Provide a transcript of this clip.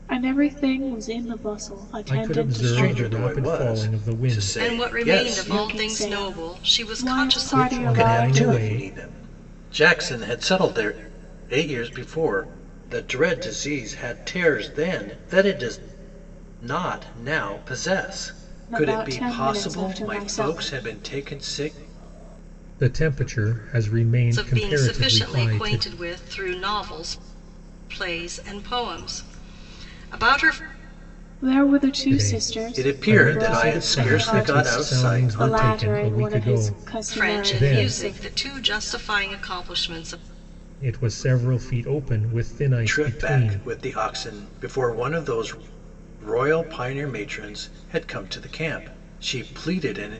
And everything was in the bustle. I could observe the rapid falling of the wind. And what remained of all things knowable, she was conscious of could have two if we need them. Jackson had settled there 8 years before. The dread disease had terrors then that it does not now possess. Could it be possible my folks had been taken sick? The temperature has remained comparatively high. Of being sufficiently acquainted with through novels, plays, and poems. About her, there were the two sisters. It appeared that I had scarcely got out of sight. The latter in one of his French and music, the two justifying accomplishments of. It was several feet open with thin ice between. Trip back with the oxen before one of those Royal Pioneer matrons had come to the camp. She pleaded and